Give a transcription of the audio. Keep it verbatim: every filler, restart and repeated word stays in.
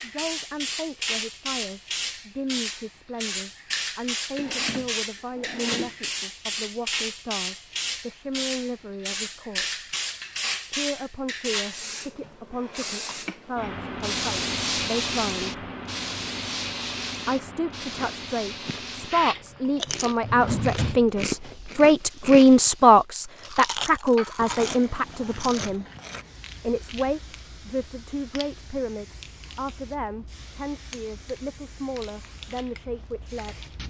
Dulled and faint were his fires, dimmed his splendours, untainted still were the violet luminescences of the wafting stars, the shimmering livery of his court. Tier upon tier, thicket upon thicket, phalanx upon phalanx, they climbed. I stooped to touch Drake. Sparks leaped from my outstretched fingers, great green sparks that crackled as they impacted upon him. In its wake drifted two great pyramids, after them ten spheres but little smaller than the shape which led.